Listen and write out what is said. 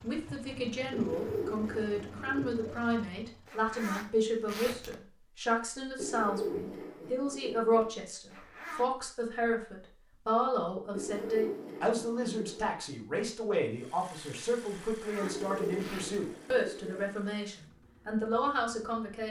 With the Vicar-General concurred Cranmer the Primate, Latimer Bishop of Worcester, Shaxton of Salisbury, Hilsey of Rochester, Fox of Hereford, Barlow of St. David. As the Lizard's taxi raced away, the officer circled quickly and started in pursuit. First to the Reformation, and the Lower House of Convocation